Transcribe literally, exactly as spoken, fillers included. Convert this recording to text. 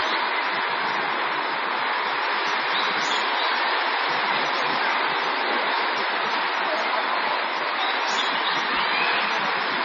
(no speech)